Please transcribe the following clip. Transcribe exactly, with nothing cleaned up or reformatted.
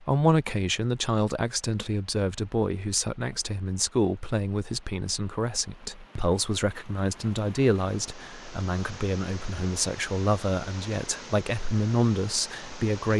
On one occasion, the child accidentally observed a boy who sat next to him in school playing with his penis and caressing it. Pulse was recognized and idealized. A man could be an open homosexual lover and yet, like Epaminondas, be a great